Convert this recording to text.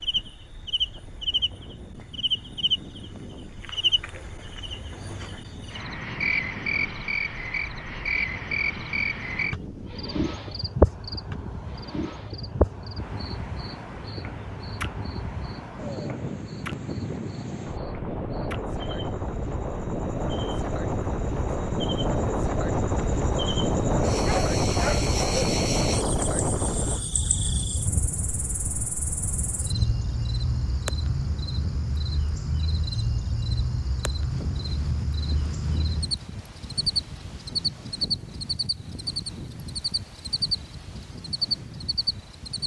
(no speech)